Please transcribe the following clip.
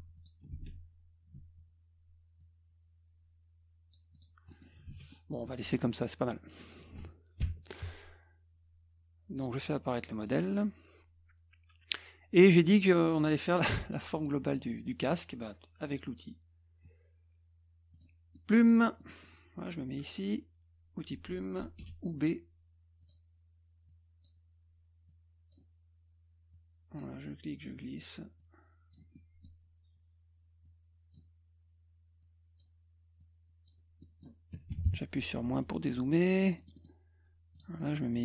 Bon, on va laisser comme ça, c'est pas mal. Donc je fais apparaître le modèle. Et j'ai dit qu'on allait faire la forme globale du casque avec l'outil. Plume, voilà, je me mets ici, outil plume, ou B. Voilà, je clique, je glisse. J'appuie sur moins pour dézoomer. Voilà, je me mets